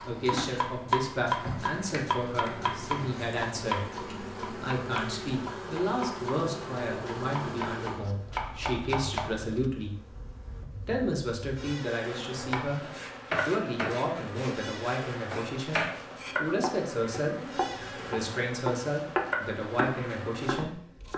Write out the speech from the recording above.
A gesture of despair answered for her as Sydney had answered. I can't speak. The last worst trial remained to be undergone. She faced it resolutely. Tell Miss Westerfield that I wish to see her. Surely you ought to know that a wife in a position who respects herself, restrains herself, that a wife in a position